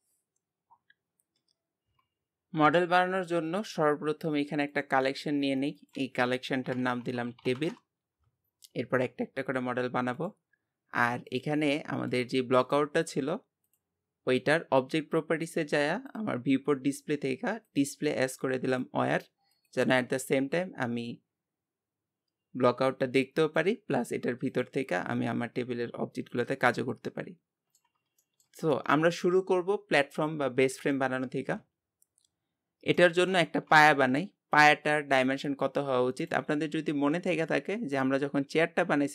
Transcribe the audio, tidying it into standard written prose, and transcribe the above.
Model বানানোর জন্য সর্বপ্রথম এখানে একটা কালেকশন নিয়ে নেই। এই কালেকশনটার নাম দিলাম টেবিল। এরপর একটা একটা করে মডেল বানাবো। আর এখানে আমাদের যে ব্লক আউটটা ছিল ওইটার অবজেক্ট প্রপার্টিসে যায় আমার ভিউপোর্ট ডিসপ্লে থেকে ডিসপ্লে অ্যাজ করে দিলাম ওয়্যার, যেন অ্যাট দ্য সেম টাইম আমি ব্লক আউটটা দেখতেও পারি, প্লাস এটার ভিতর থেকে আমি আমার টেবিলের অবজেক্টগুলোতে কাজও করতে পারি। তো আমরা শুরু করব প্ল্যাটফর্ম বা বেস ফ্রেম বানানো থেকে। এটার জন্য একটা পায়া বানাই। পায়াটার ডাইমেনশন কত হওয়া উচিত? আপনাদের যদি মনে থেকে থাকে যে আমরা যখন চেয়ারটা বানাইছি